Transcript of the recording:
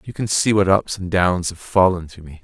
You can see what ups and downs have fallen to me.